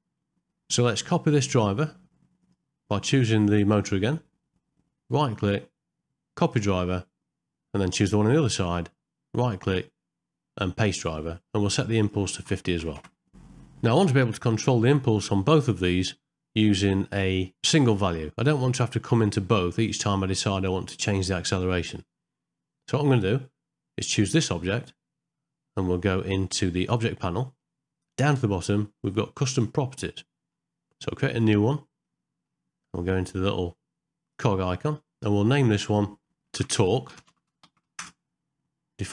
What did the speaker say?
So let's copy this driver by choosing the motor again, right click, copy driver, and then choose the one on the other side, right click and paste driver, and we'll set the impulse to 50 as well. Now I want to be able to control the impulse on both of these using a single value. I don't want to have to come into both each time I decide I want to change the acceleration. So what I'm going to do is choose this object, and we'll go into the object panel. Down to the bottom we've got custom properties. So I'll create a new one. We'll go into the little cog icon and we'll name this one to torque.